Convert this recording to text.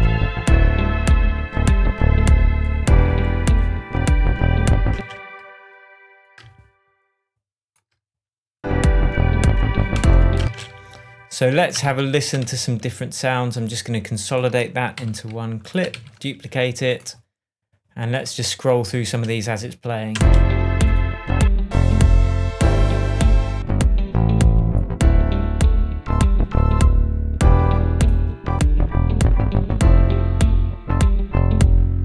So let's have a listen to some different sounds. I'm just going to consolidate that into one clip, duplicate it, and let's just scroll through some of these as it's playing.